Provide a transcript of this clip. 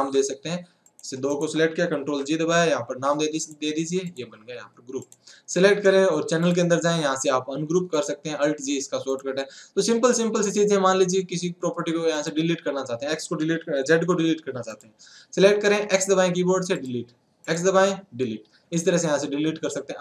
नाम दे सकते हैं। से 2 को सिलेक्ट किया, कंट्रोल जी दबाया, यहाँ पर नाम दे दीजिए, ये बन गया यहाँ पर ग्रुप। सिलेक्ट करें और चैनल के अंदर जाएं, यहाँ से आप अनग्रुप कर सकते हैं, अल्ट जी इसका शॉर्टकट है। तो सिंपल सी चीजें, मान लीजिए किसी प्रॉपर्टी को यहाँ से डिलीट करना चाहते हैं, एक्स को डिलीट, जेड को डिलीट करना चाहते हैं, सिलेक्ट करें, एक्स दबाएं कीबोर्ड से, डिलीट, एक्स दबाएं, डिलीट, इस तरह से यहाँ से डिलीट कर सकते हैं।